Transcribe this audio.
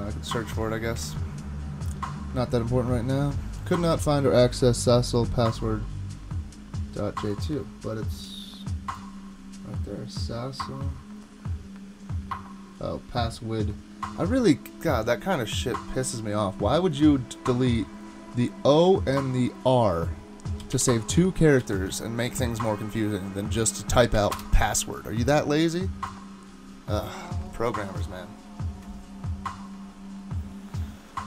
I can search for it, I guess. Not that important right now. Could not find or access Sasol password.j2, but it's right there. Sasol. Oh, password. God, that kind of shit pisses me off. Why would you delete the O and the R to save 2 characters and make things more confusing than just to type out password? Are you that lazy? Programmers, man.